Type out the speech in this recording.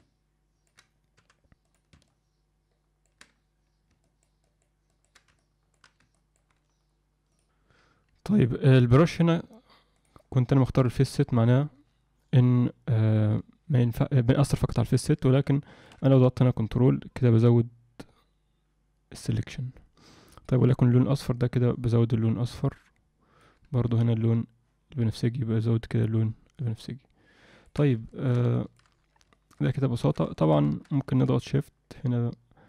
طيب البرش هنا كنت انا مختار الفيس سيت، معناه ان ما ينفع بنأثر فقط على الفيس سيت، ولكن انا لو ضغطت هنا كنترول كده بزود السلكشن. طيب ولكن اللون الاصفر ده كده بزود اللون الاصفر، برضو هنا اللون البنفسجي بزود كده اللون البنفسجي. طيب ده كده ببساطة. طبعا ممكن نضغط شيفت هنا